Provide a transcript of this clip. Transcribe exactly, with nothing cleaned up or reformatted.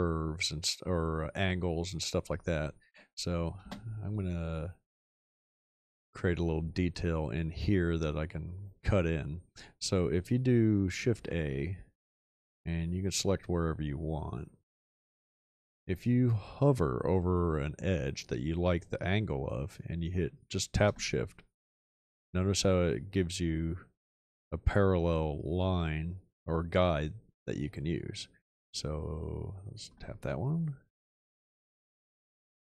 curves and or angles and stuff like that. So I'm gonna create a little detail in here that I can cut in. So if you do Shift A, and you can select wherever you want. If you hover over an edge that you like the angle of, and you hit just tap Shift, notice how it gives you a parallel line or guide that you can use. So let's tap that one.